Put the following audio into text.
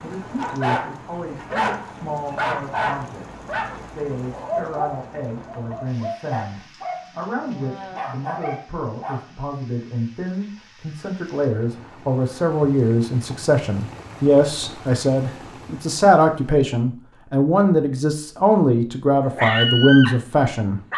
Repeat root is always any small or object, say a sterile egg or a grain of sand, around which the mother of pearl is deposited in thin, concentric layers over several years in succession. Yes, I said, it's a sad occupation, and one that exists only to gratify the whims of fashion.